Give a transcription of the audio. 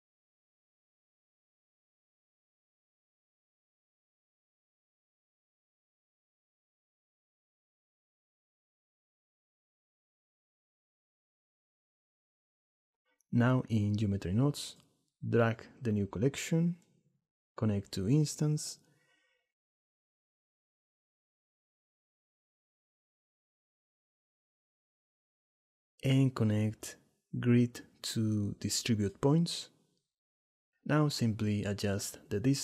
Now in Geometry Nodes, drag the new collection, connect to instance, and connect grid to distribute points. Now simply adjust the distance